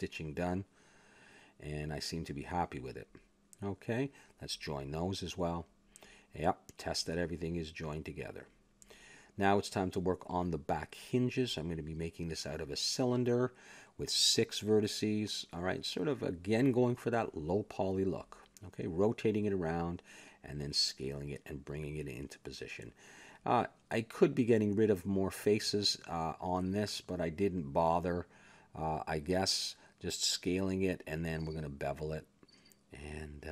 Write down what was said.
stitching done, and I seem to be happy with it. Okay, let's join those as well. Yep, test that everything is joined together. Now it's time to work on the back hinges. I'm going to be making this out of a cylinder with 6 vertices. All right, sort of again going for that low poly look. Okay, rotating it around and then scaling it and bringing it into position. I could be getting rid of more faces on this, but I didn't bother. I guess just scaling it, and then we're going to bevel it. And